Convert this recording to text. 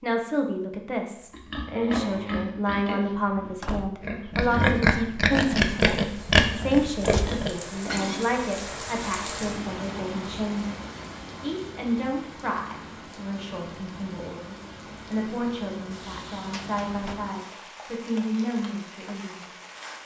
Now, Sylvie, look at this," and he showed her, lying on the palm of his hand, a locket of deep crimson color, the same shape as the basin, and, like it, attached to a clever golden chain. "Eat and don't cry," were his short and simple orders, and the four children sat down side by side. There seemed to be no need for eating.